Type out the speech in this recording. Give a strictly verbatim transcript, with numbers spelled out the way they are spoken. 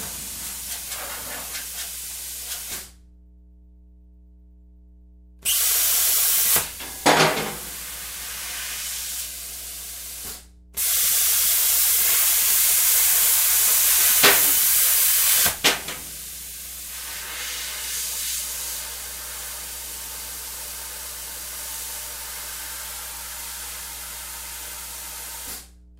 (no speech)